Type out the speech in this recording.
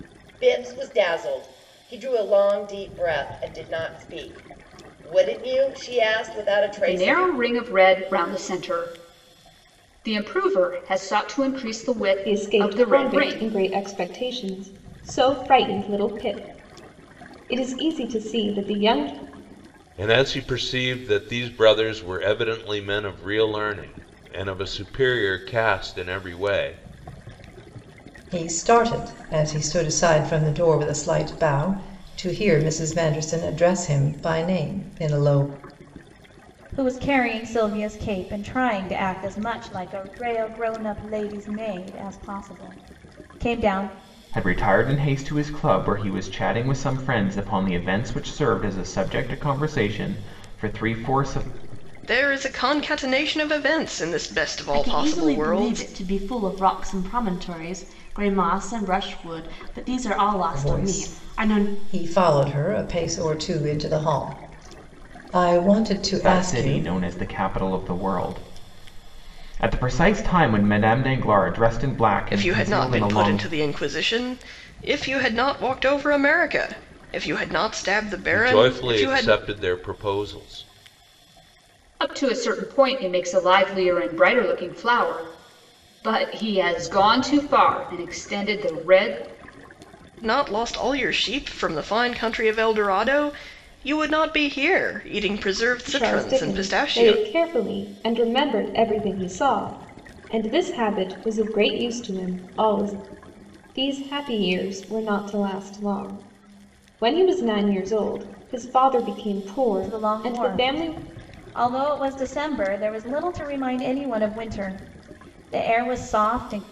Bibbs was dazzled. He drew a long, deep breath and did not speak. Wouldn't you? She asked without a trace of... A narrow ring of red round the center. The improver has sought to increase the width of the red ring. In great expectations, so frightened little Pip. It is easy to see that the young... And as he perceived that these brothers were evidently men of real learning, and of a superior caste in every way, he started as he stood aside from the door with a slight bow, to hear Mrs. Manderson address him by name in a low... Who was carrying Sylvia's cape and trying to act as much like a real grown-up lady's maid as possible, came down, had retired in haste to his club, where he was chatting with some friends upon the events which served as a subject of conversation for 3/4 of... There is a concatenation of events in this best of all possible worlds. I can easily believe it to be full of rocks and promontories, grey moss and brushwood, but these are all lost on me. I know... He followed her a pace or two into the hall. I wanted to ask you... That city known as the capital of the world. At the precise time when Madame Danglars, dressed in black... If you had not been put into the Inquisition, if you had not walked over America, if you had not stabbed the Baron... Joyfully accepted their proposals. Up to a certain point, it makes a livelier and brighter-looking flower. But he has gone too far and extended the red... Not lost all your sheep from the fine country of El Dorado? You would not be here, eating preserved citrons and pistachios. Read it carefully and remembered everything he saw, and this habit was of great use to him always. These happy years were not to last long. When he was 9 years old, his father became poor, and the family... Although it was December, there was little to remind anyone of winter. The air was soft and